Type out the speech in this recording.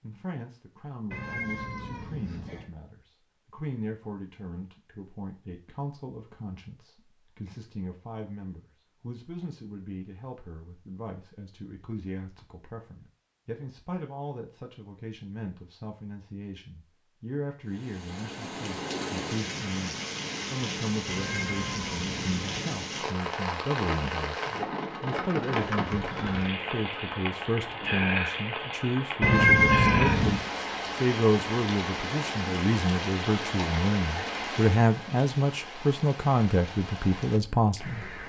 In France the Crown was almost supreme in such matters. The Queen therefore determined to appoint a "Council of Conscience," consisting of 5 members, whose business it would be to help her with advice as to ecclesiastical preferment. Yet in spite of all that such a vocation meant of self renunciation, year after year the mission priests increased in number. Some have come with the recommendation from the Queen herself, which seems doubly embarrassing. In spite of everything, I think it remained faithful to his first determination to choose for Bishop of Spokane, save those worthy of the position by reason of their virtue and learning, who were to have as much personal contact with the people as possible.